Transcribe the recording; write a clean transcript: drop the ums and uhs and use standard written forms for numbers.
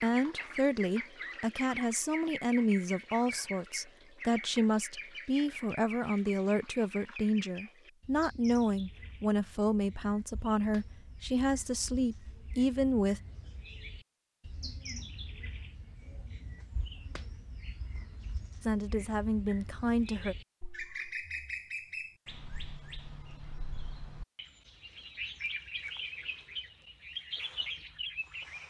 And thirdly, a cat has so many enemies of all sorts that she must be forever on the alert to avert danger. Not knowing when a foe may pounce upon her, she has to sleep even with and it is having been kind to her.